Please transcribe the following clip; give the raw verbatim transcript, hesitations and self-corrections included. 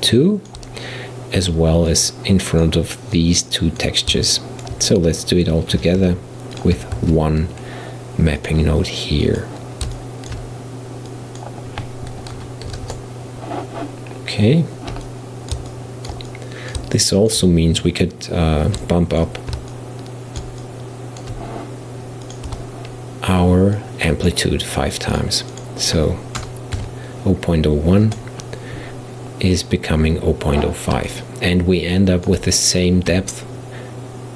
two, as well as in front of these two textures. So let's do it all together with one mapping node here. Okay. This also means we could uh, bump up our amplitude five times. So zero point zero one is becoming zero point zero five, and we end up with the same depth